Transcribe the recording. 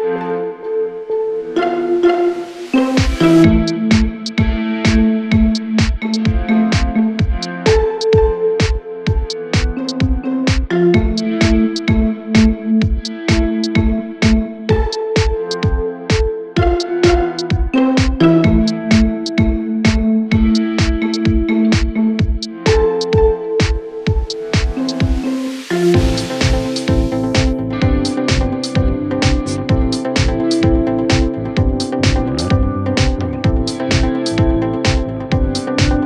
(no speech)